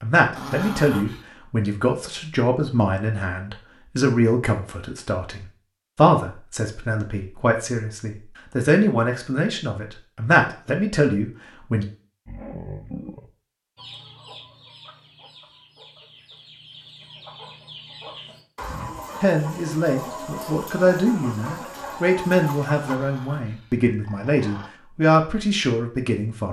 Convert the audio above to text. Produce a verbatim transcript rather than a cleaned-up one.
And that, let me tell you, when you've got such a job as mine in hand, is a real comfort at starting. Father, says Penelope, quite seriously, there's only one explanation of it, and that, let me tell you, when... Hen is late, what could I do, you know? Great men will have their own way. Begin with my lady. We are pretty sure of beginning far